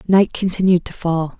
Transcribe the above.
Night continued to fall.